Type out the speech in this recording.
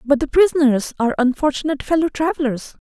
But the prisoners are unfortunate fellow travelers.